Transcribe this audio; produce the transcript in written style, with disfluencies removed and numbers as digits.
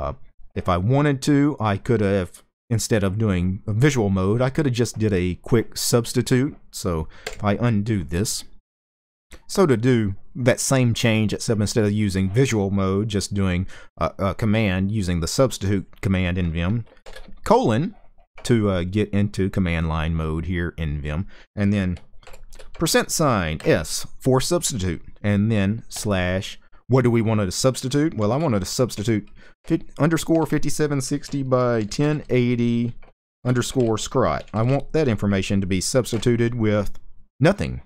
If I wanted to, I could have, instead of doing a visual mode, I could have just did a quick substitute. So if I undo this, so to do that same change, except instead of using visual mode, just doing a command using the substitute command in Vim, colon, to get into command line mode here in Vim, and then %S for substitute, and then / what do we want to substitute? Well, I wanted to substitute _5760 by 1080 _ scrot. I want that information to be substituted with nothing.